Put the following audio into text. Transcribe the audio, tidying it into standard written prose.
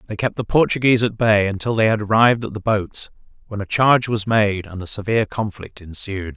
They kept the Portuguese at bay until they had arrived at the boats, when a charge was made and a severe conflict ensued.